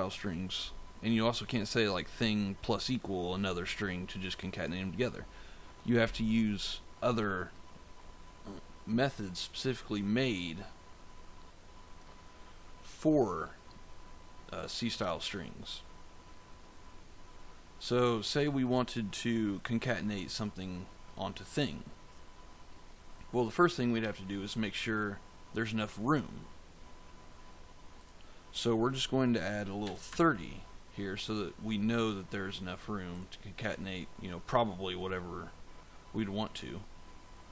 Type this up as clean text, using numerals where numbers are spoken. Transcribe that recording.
strings. And you also can't say like thing plus equal another string to just concatenate them together. You have to use other methods specifically made for C-style strings. So say we wanted to concatenate something onto thing. Well, the first thing we'd have to do is make sure there's enough room. So we're just going to add a little 30 here so that we know that there's enough room to concatenate, you know, probably whatever we'd want to.